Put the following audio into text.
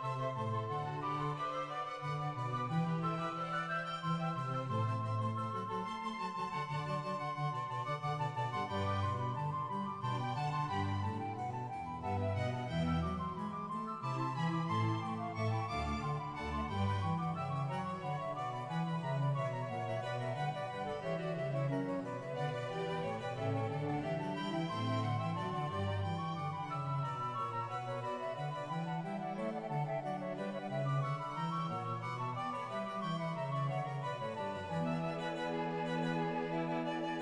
(no speech)